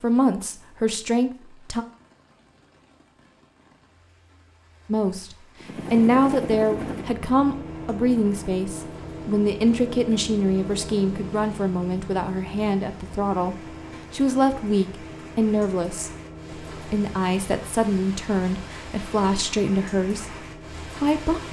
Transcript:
For months, her strength most, and now that there had come a breathing space, when the intricate machinery of her scheme could run for a moment without her hand at the throttle, she was left weak and nerveless. In the eyes that suddenly turned and flashed straight into hers, "Why, Bob,"